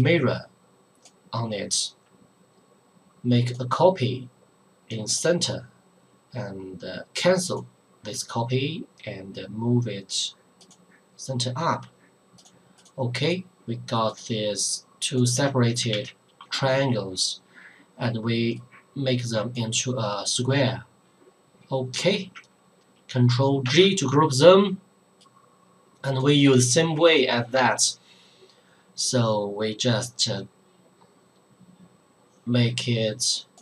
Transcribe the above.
mirror on it. Make a copy in center and cancel this copy and move it center up. Okay, we got these two separated triangles and we make them into a square. Okay, Control G to group them, and we use the same way as that. So we just make it